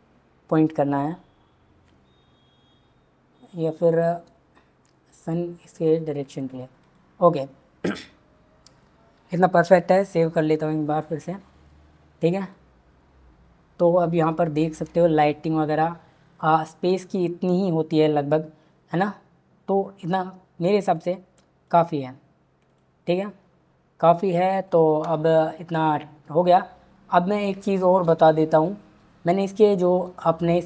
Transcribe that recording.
Point करना है, या फिर सन इसके डायरेक्शन के लिए। ओके, इतना परफेक्ट है। सेव कर लेता हूँ एक बार फिर से, ठीक है। तो अब यहाँ पर देख सकते हो लाइटिंग वगैरह स्पेस की इतनी ही होती है लगभग, है ना। तो इतना मेरे हिसाब से काफ़ी है, ठीक है, काफ़ी है। तो अब इतना हो गया। अब मैं एक चीज़ और बता देता हूँ। मैंने इसके जो अपने